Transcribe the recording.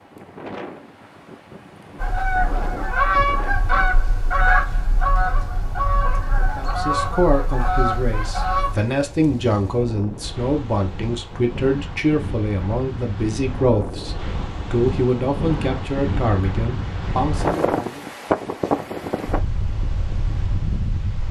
Perhaps the score of his race. The nesting juncos and snow buntings twittered cheerfully among the busy growths, too he would often capture a ptarmigan, bounce it